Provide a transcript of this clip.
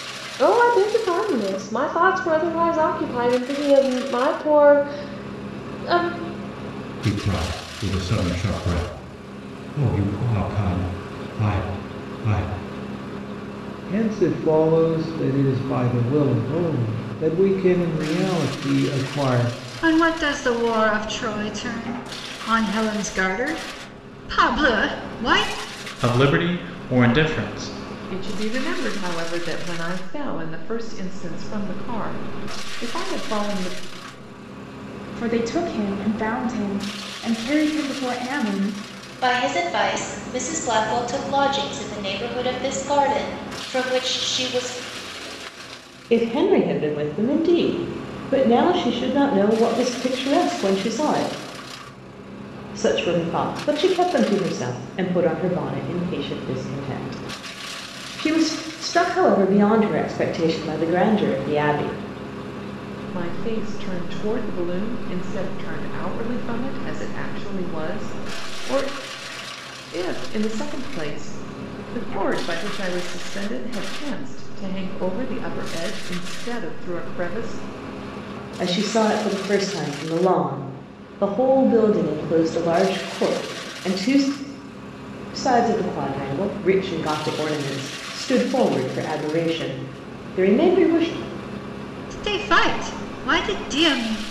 Oh, I beg your pardon, miss. My thoughts were otherwise occupied in thinking of my poor, He paused with a sudden sharp breath. Oh, you poor Connor. Hence it follows that it is by the will alone that we can in reality acquire. On what does the war of Troy turn? On Helen's garter? Parbleu, what? Of liberty or indifference? It should be remembered, however, that when I fell in the first instance from the car, if I had fallen For they took him and bound him and carried him before Ammon. By his advice, Mrs. Blackwell took lodgings in the neighborhood of this garden, from which she was... If Henry had been with them, indeed. But now she should not know what was picturesque when she saw it. Such were her thoughts, but she kept them to herself, and put on her bonnet in patient discontent. She was struck, however, beyond her expectation by the grandeur of the Abbey. My face turned toward the balloon instead of turned outwardly from it, as it actually was, or if, in the second place, the cord by which I was suspended had chanced to hang over the upper edge instead of through a crevice. As she saw it for the first time from the lawn, the whole building enclosed a large court, and two sides of the quadrangle, rich in Gothic ornaments, stood forward for admiration. They remained wished. Did they fight? Why did dear me